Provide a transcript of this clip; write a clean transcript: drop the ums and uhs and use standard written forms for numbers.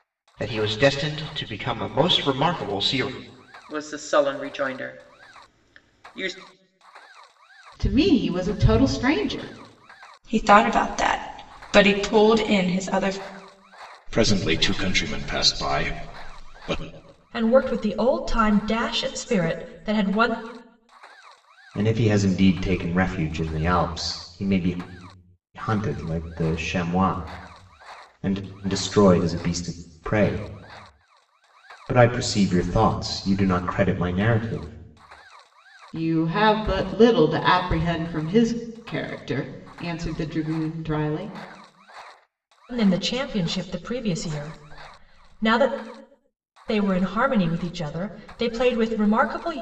that he was destined to become a most remarkable sea rover, was the sullen rejoinder. To me, he was a total stranger. He thought about that, but he pulled in his other... Presently 2 countrymen passed by, and worked with the old-time dash and spirit that had won... And if he has indeed taken refuge in the Alps, he may be hunted like the chamois, and destroyed as a beast of prey. But I perceive your thoughts. You do not credit my narrative. You have but little to apprehend from his character, answered the dragoon dryly. In the championship the previous year. Now that they were in harmony with each other, they played with remarkable